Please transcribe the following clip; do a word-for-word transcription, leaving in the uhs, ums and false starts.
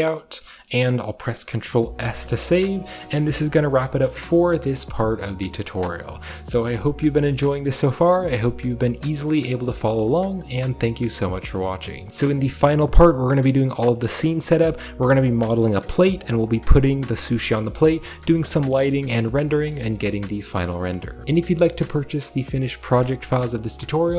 out, and I'll press control S to save, and this is going to wrap it up for this part of the tutorial. So I hope you've been enjoying this so far. I hope you've been easily able to follow along, and thank you so much for watching. So in the final part, we're going to be doing all of the scene setup. We're going to be modeling a plate, and we'll be putting the sushi on the plate, doing some lighting and rendering, and getting the final render. And if you'd like to purchase the finished project files of this tutorial,